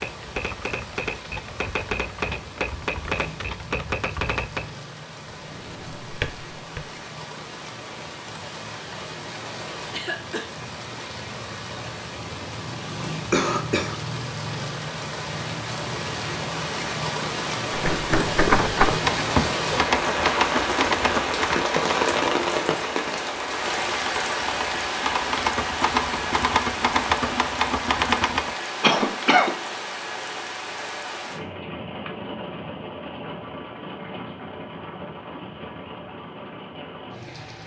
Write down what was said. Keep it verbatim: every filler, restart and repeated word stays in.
(no speech)